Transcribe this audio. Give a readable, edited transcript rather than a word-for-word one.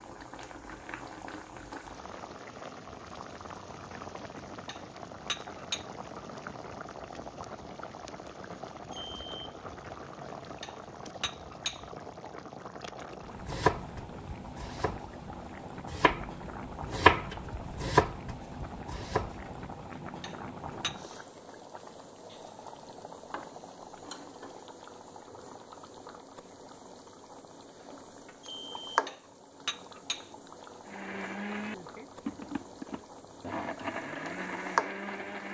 (no speech)